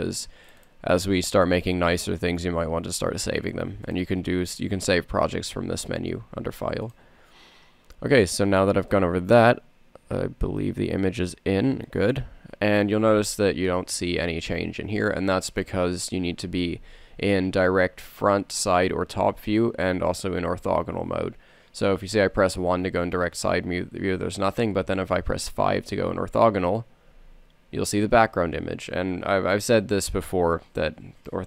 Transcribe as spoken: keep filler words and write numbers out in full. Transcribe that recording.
Because as we start making nicer things, you might want to start saving them, and you can do you can save projects from this menu under File. Okay, so now that I've gone over that, I believe the image is in. Good. And you'll notice that you don't see any change in here, and that's because you need to be in direct front, side, or top view, and also in orthogonal mode. So if you see I press one to go in direct side view, there's nothing, but then if I press five to go in orthogonal, you'll see the background image. And I've, I've said this before, that or